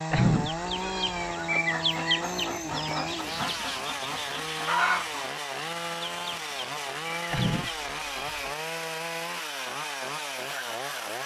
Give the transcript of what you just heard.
(no speech)